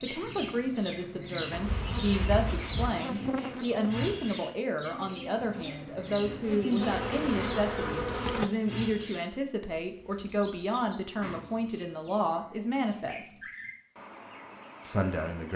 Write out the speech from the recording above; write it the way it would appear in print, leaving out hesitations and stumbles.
The Catholic reason of this observance being thus explained, the unreasonable error, on the other hand, of those who, without any necessity, presume either to anticipate or to go beyond the term appointed in the law, is manifest. Sundown in the